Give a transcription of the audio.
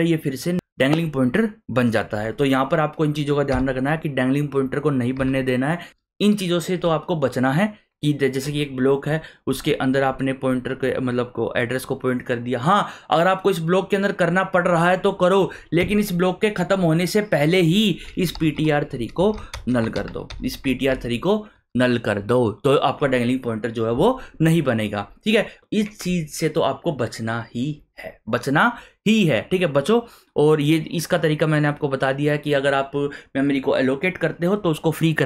ये फिर से डैंगलिंग पॉइंटर बन जाता है। तो यहाँ पर आपको इन चीज़ों का ध्यान रखना है कि डैंगलिंग पॉइंटर को नहीं बनने देना है। इन चीज़ों से तो आपको बचना है कि जैसे कि एक ब्लॉक है उसके अंदर आपने पॉइंटर के मतलब को एड्रेस को पॉइंट कर दिया। हाँ, अगर आपको इस ब्लॉक के अंदर करना पड़ रहा है तो करो, लेकिन इस ब्लॉक के ख़त्म होने से पहले ही इस PTR3 को नल कर दो, इस PTR3 को नल कर दो, तो आपका डैंगलिंग पॉइंटर जो है वो नहीं बनेगा। ठीक है, इस चीज़ से तो आपको बचना ही है, बचना ही है। ठीक है, बचो। और ये इसका तरीका मैंने आपको बता दिया है कि अगर आप मेमोरी को एलोकेट करते हो तो उसको फ्री कर